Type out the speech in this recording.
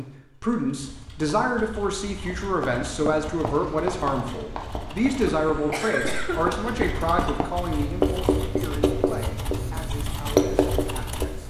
Prudence, desire to foresee future events so as to avert what is harmful. These desirable traits are as much a product of calling the impulse of fear into play as is how it is in practice.